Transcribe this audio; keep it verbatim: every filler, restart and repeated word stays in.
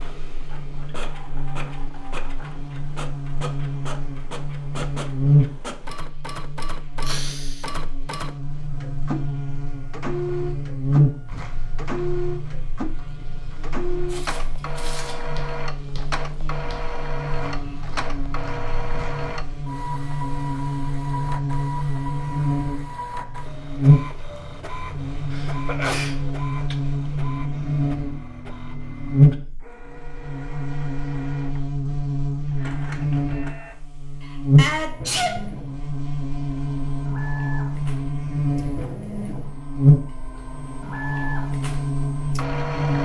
(no speech)